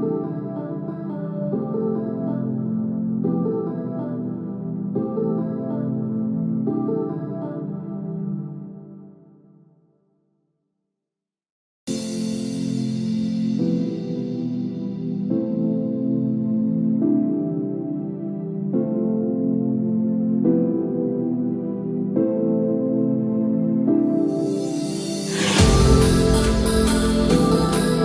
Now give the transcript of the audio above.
(no speech)